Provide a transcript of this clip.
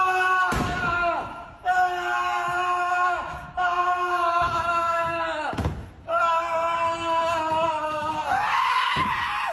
(no speech)